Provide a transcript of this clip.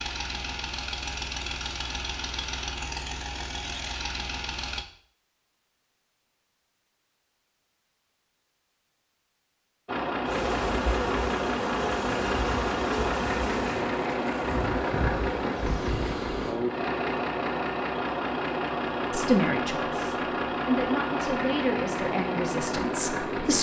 Customary choice, and that not until later is there any resistance.